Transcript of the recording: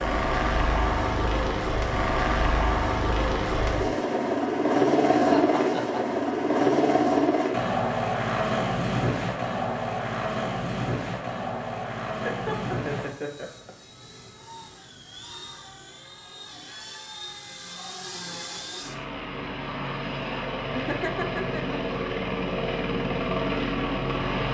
(no speech)